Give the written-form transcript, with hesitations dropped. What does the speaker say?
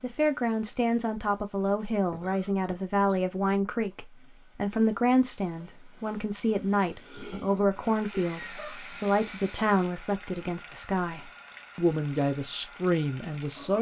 The fairground stands on top of a low hill rising out of the valley of Wine Creek, and from the grandstand one can see at night, over a cornfield, the lights of the town reflected against the sky. The woman gave a scream and was so